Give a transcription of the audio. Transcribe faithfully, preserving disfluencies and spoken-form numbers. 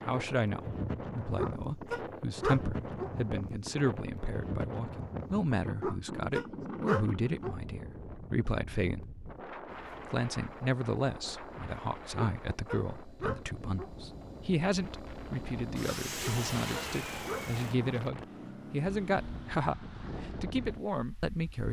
How should I know? Replied Noah, whose temper had been considerably impaired by walking. No matter who's got it, or who did it, my dear, replied Fagin, glancing nevertheless with a hawk's eye at the girl and the two bundles. He hasn't, repeated the other to his knotted stick as he gave it a hug. He hasn't got, haha. To keep it warm, let me carry